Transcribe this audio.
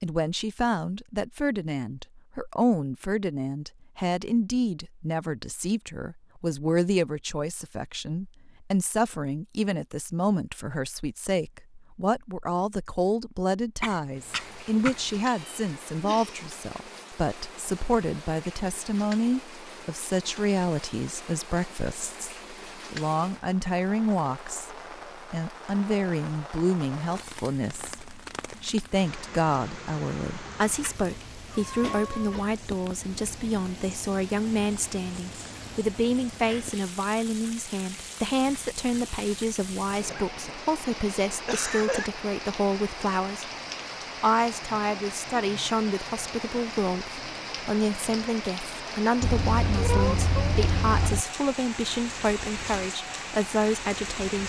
And when she found that Ferdinand, her own Ferdinand, had indeed never deceived her, was worthy of her choice affection, and suffering even at this moment for her sweet sake, what were all the cold-blooded ties in which she had since involved herself, but supported by the testimony of such realities as breakfasts, long untiring walks, and unvarying blooming healthfulness? She thanked God hourly. As he spoke, he threw open the wide doors, and just beyond they saw a young man standing, with a beaming face and a violin in his hand. The hands that turned the pages of wise books also possessed the skill to decorate the hall with flowers. Eyes tired with study shone with hospitable warmth on the assembling guests, and under the white muslins beat hearts as full of ambition, hope and courage as those agitating